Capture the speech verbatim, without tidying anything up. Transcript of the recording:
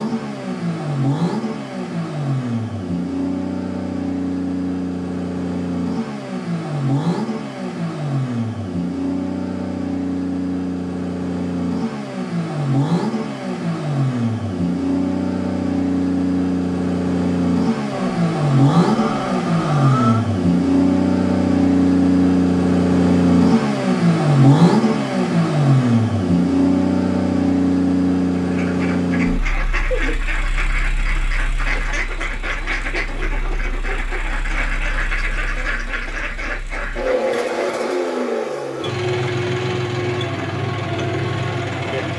(no speech)